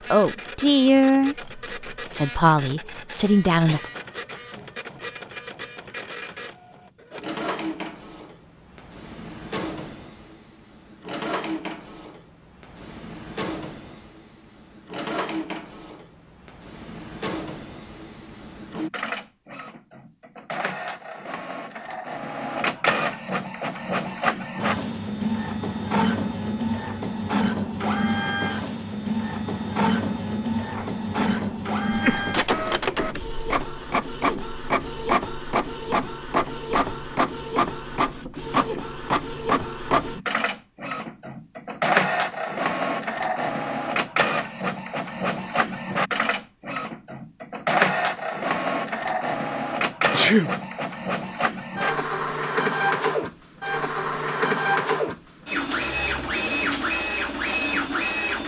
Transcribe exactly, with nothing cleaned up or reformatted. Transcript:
"Oh, dear," said Polly, sitting down on the Phew.